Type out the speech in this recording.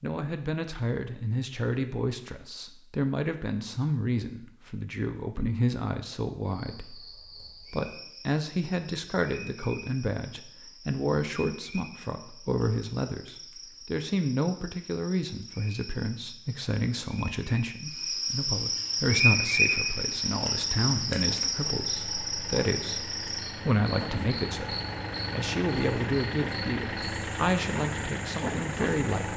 Noah had been attired in his charity boy's dress. There might have been some reason for the Jew opening his eyes so wide, but as he had discarded the coat and badge, and wore a short smock frock over his leathers, there seemed no particular reason for his appearance exciting so much attention in the public. There is not a safer place in all this town than is the cripple's. That is, when I like to make it so, as she will be able to do a good deal. I should like to take something very light